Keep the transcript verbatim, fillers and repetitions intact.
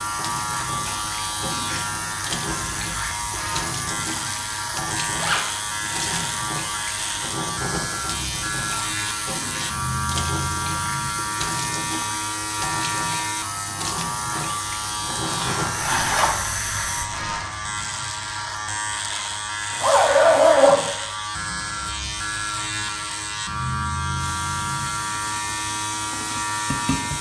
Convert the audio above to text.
(no speech)